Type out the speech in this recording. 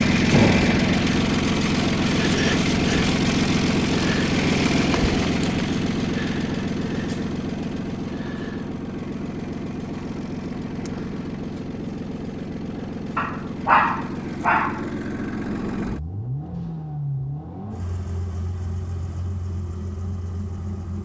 (no speech)